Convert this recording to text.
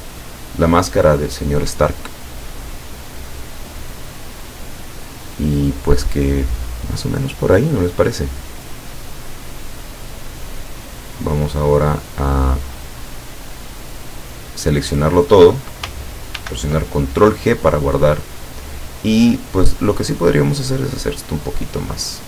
la máscara del señor Stark. Y pues que más o menos por ahí, ¿no les parece? Vamos ahora a seleccionarlo todo, presionar Control G para guardar, y pues lo que sí podríamos hacer es hacer esto un poquito más